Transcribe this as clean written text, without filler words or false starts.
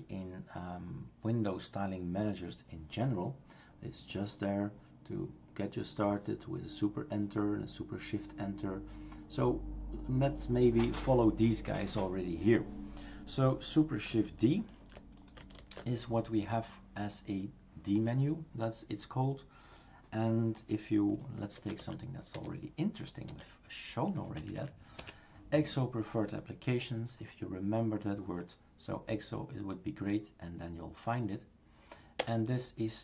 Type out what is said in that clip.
in Windows styling managers in general. It's just there to get you started with a super enter and a super shift enter. So let's maybe follow these guys already here. So super shift D is what we have as a D menu, that's it's called. And if you, let's take something that's already interesting, we've shown already that. EXO preferred applications, if you remember that word, so EXO, it would be great, and then you'll find it. And this is